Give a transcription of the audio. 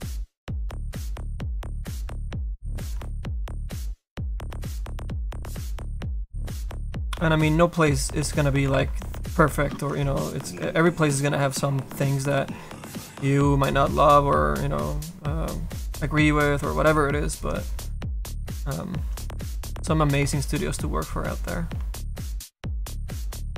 And I mean, no place is gonna be like perfect, or you know, every place is gonna have some things that you might not love, or you know, agree with, or whatever it is. But some amazing studios to work for out there.